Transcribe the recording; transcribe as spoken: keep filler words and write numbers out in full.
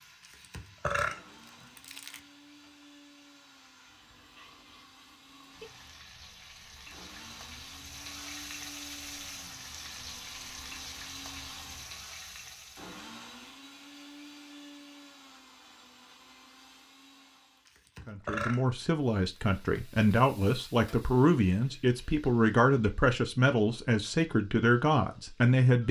Country, the more civilized country, and doubtless, like the Peruvians, its people regarded the precious metals as sacred to their gods, and they had